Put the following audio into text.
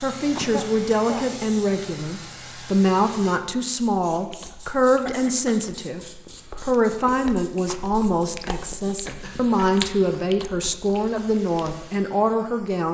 Her features were delicate and regular, the mouth not too small, curved and sensitive. Her refinement was almost excessive. Her mind to abate her scorn of the North and order her gown